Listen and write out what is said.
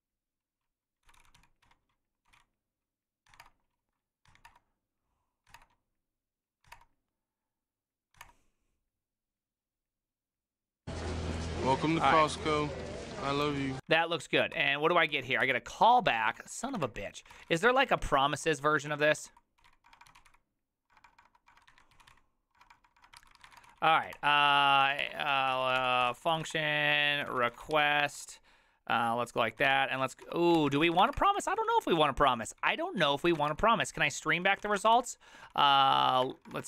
Welcome to Costco. I love you. That looks good. And what do I get here? I get a callback. Son of a bitch. Is there like a promises version of this? All right. Function, request. Let's go like that. And let's, ooh, do we want to promise? I don't know if we want to promise. I don't know if we want to promise. Can I stream back the results? Let's